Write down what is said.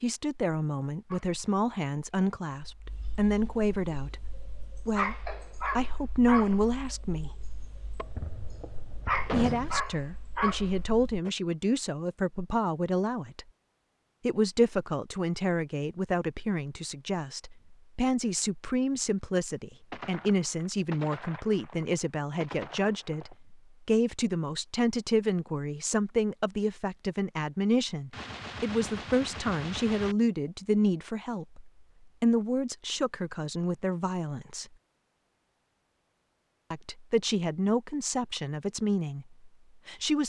He stood there a moment with her small hands unclasped, and then quavered out, "Well, I hope no one will ask me." He had asked her, and she had told him she would do so if her papa would allow it. It was difficult to interrogate without appearing to suggest Pansy's supreme simplicity, and innocence even more complete than Isabel had yet judged it, gave to the most tentative inquiry something of the effect of an admonition. It was the first time she had alluded to the need for help, and the words shook her cousin with their violence. That she had no conception of its meaning. She was